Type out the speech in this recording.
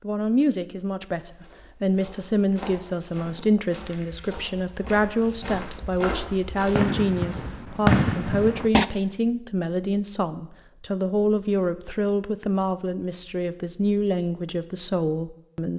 The one on music is much better, and Mr. Symonds gives us a most interesting description of the gradual steps by which the Italian genius passed from poetry and painting to melody and song, till the whole of Europe thrilled with the marvel and mystery of this new language of the soul.